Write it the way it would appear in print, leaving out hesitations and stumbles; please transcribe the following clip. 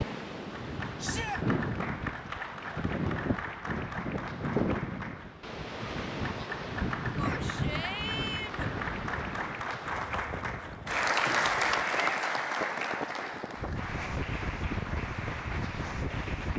(no speech)